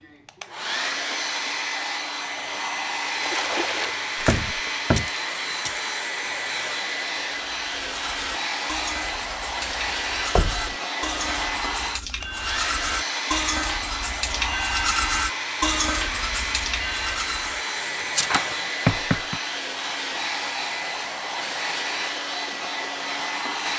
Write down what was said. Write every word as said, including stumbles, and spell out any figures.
(no speech)